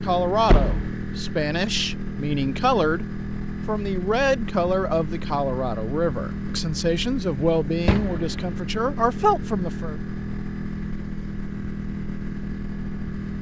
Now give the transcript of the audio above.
Colorado, Spanish, meaning colored, from the red color of the Colorado River. Sensations of well-being or discomfiture are felt from the fur.